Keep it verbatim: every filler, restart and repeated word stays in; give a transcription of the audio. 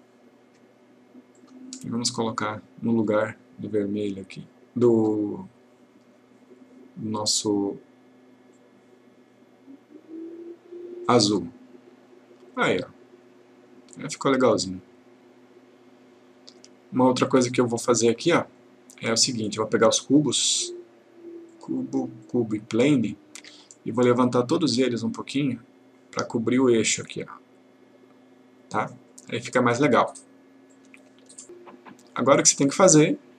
E vamos colocar no lugar do vermelho aqui, do nosso azul. Aí, ó. Aí ficou legalzinho. Uma outra coisa que eu vou fazer aqui, ó, é o seguinte, eu vou pegar os cubos, cubo, cubo e plane, e vou levantar todos eles um pouquinho para cobrir o eixo aqui, ó. Tá? Aí fica mais legal. Agora o que você tem que fazer